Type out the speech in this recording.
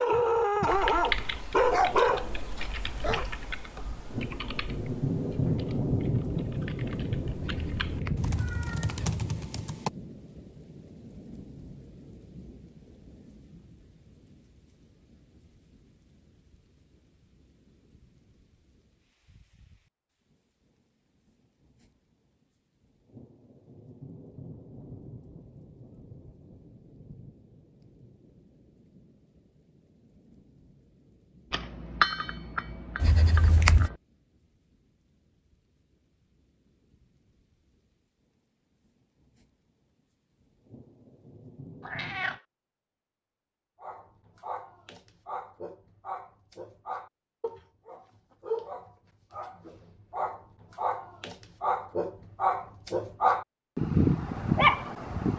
(no speech)